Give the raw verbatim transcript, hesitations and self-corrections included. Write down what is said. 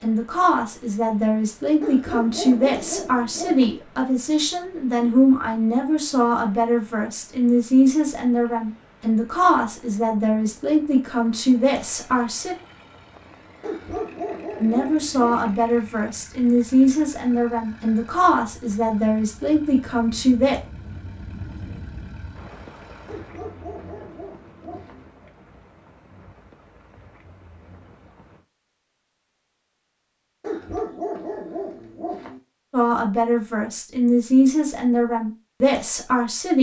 And the cause is that there is lately come to this our city a physician than whom I never saw a better versed in diseases and their remedies. And the cause is that there is lately come to this our city never saw a better versed in diseases and their remedies. And the cause is that there is lately come to this saw a better versed in diseases and their remedies. This our city